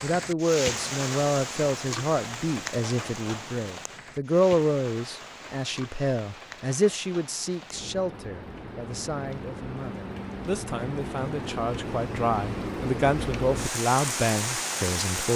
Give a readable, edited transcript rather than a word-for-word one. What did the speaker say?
Without the words, Manuela felt his heart beat as if it would break. The girl arose, ashy pale, as if she would seek shelter by the side of her mother. This time they found the charge quite dry, and the guns went off with a loud bang. There was